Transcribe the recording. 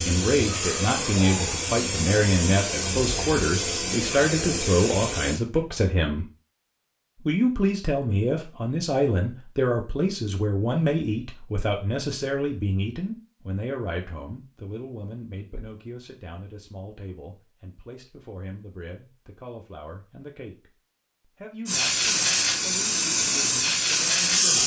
Enraged at not being able to fight the Marionette at close quarters, they started to throw all kinds of books at him. "Will you please tell me if, on this island, there are places where one may eat without necessarily being eaten?" When they arrived home, the little woman made Pinocchio sit down at a small table and placed before him the bread, the cauliflower, and the cake. "Have you not enough, or will you eat a good meal so that I may go?"